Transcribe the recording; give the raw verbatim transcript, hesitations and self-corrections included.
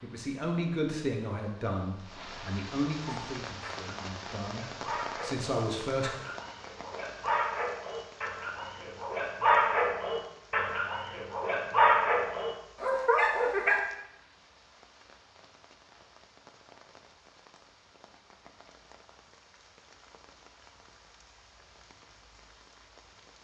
It was the only good thing I had done, and the only completed thing I had done since I was first.